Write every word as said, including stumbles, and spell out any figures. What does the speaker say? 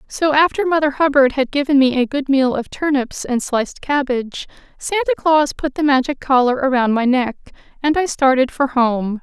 So after Mother Hubbard had given me a good meal of turnips and sliced cabbage, Santa Claus put the magic collar around my neck, and I started for home.